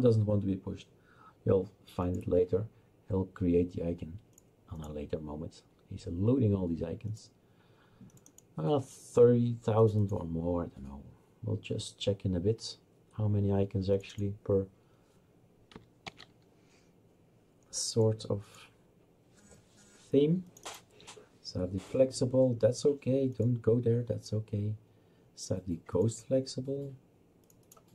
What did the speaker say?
doesn't want to be pushed. He'll find it later. He'll create the icon on a later moment. He's loading all these icons. 30,000 or more, I don't know. We'll just check in a bit how many icons actually per sort of theme. Sardi flexible, that's okay. Don't go there, that's okay. Sardi coast flexible.